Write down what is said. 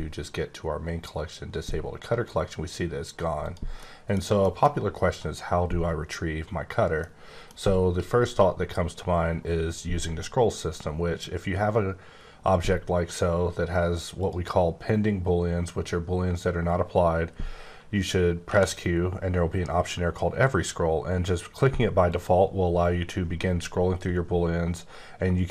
You just get to our main collection, disable the cutter collection, we see that it's gone. And so a popular question is, how do I retrieve my cutter? So the first thought that comes to mind is using the scroll system, which if you have an object like so that has what we call pending booleans, which are booleans that are not applied, you should press Q and there will be an option there called every scroll, and just clicking it by default will allow you to begin scrolling through your booleans, and you